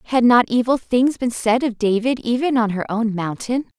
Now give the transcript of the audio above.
Had not evil things been said of David even on her own mountain?